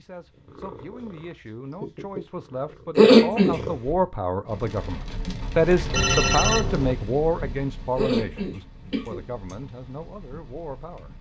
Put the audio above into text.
Says, so viewing the issue, no choice was left but to call out the war power of the government. That is, the power to make war against foreign nations, for the government has no other war power.